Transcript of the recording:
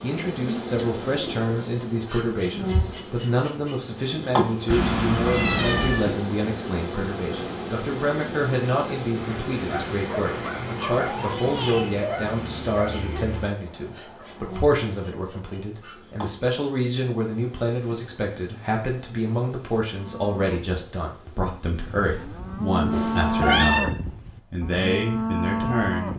He introduced several fresh terms into these perturbations, but none of them of sufficient magnitude to do more to simply lessen the unexplained perturbation. Dr. Bremaker had not indeed completed his great work, a chart of the whole zodiac down to stars of the 10th magnitude, but portions of it were completed, and the special region where the new planet was expected happened to be among the portions already just done. Brought them to Earth, one after another, and they, in their turn,